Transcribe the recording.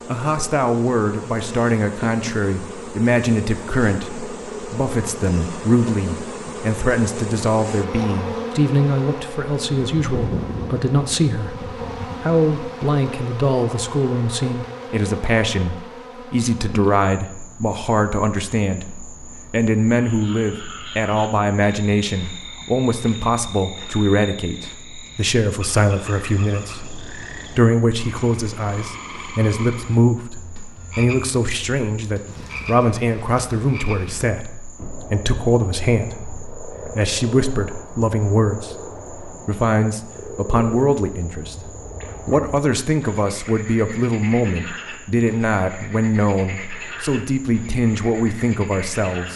A hostile word, by starting a contrary, imaginative current, buffets them rudely and threatens to dissolve their being. That evening I looked for Elsie as usual, but did not see her. How blank and dull the schoolroom seemed. It is a passion, easy to deride, but hard to understand, and in men who live at all by imagination, almost impossible to eradicate. The sheriff was silent for a few minutes, during which he closed his eyes and his lips moved, and he looked so strange that Robin's aunt crossed the room to where he sat and took hold of his hand as she whispered loving words. Refines upon worldly interest. What others think of us would be of little moment, did it not, when known, so deeply tinge what we think of ourselves.